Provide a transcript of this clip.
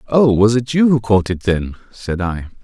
"Oh, was it you who caught it then?" said I.